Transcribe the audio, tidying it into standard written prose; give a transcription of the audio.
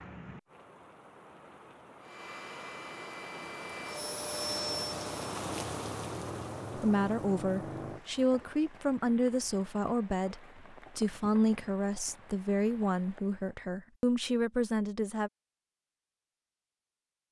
The matter over, she will creep from under the sofa or bed to fondly caress the very one who hurt her, whom she represented as having